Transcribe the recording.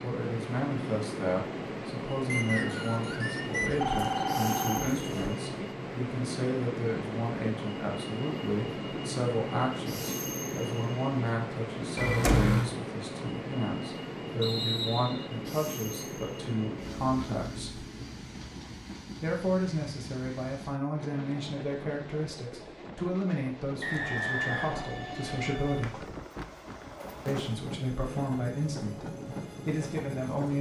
Well, it is manifest that, supposing there is one principal agent and two instruments, we can say that there is one agent absolutely, and several actions, as when one man touches several things with his two hands. There will be one who touches, but two contacts. Therefore, it is necessary, by a final examination of their characteristics, to eliminate those features which are hostile to sociability, which they perform by instinct. It is given them only